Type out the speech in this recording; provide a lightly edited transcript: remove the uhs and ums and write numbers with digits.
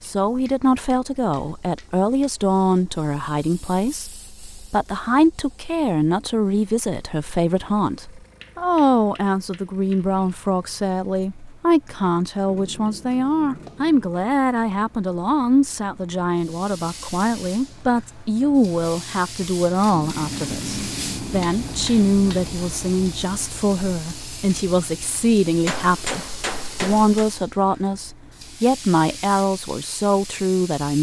So he did not fail to go at earliest dawn to her hiding place. But the hind took care not to revisit her favorite haunt. "Oh," answered the green-brown frog sadly, "I can't tell which ones they are." "I'm glad I happened along," said the giant water bug quietly, "but you will have to do it all after this." Then she knew that he was singing just for her, and she was exceedingly happy. "Wondrous her droughtness, yet my arrows were so true that I